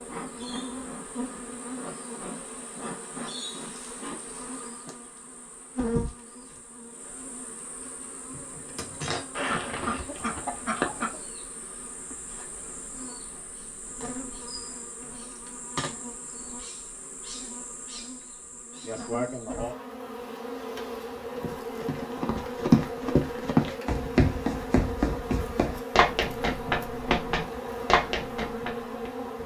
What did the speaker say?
Just working the hole.